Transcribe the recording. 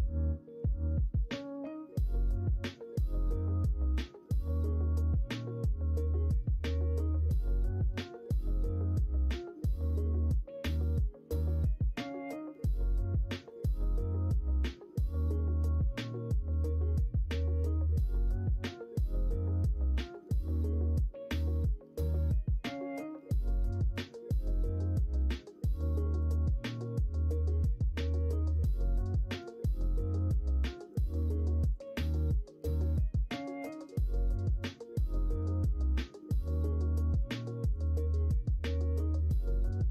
(no speech)